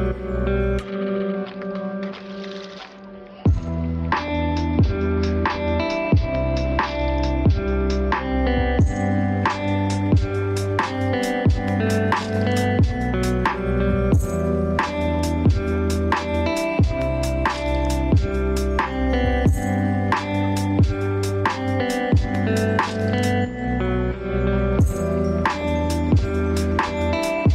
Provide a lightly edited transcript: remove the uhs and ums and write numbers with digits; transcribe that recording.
(no speech)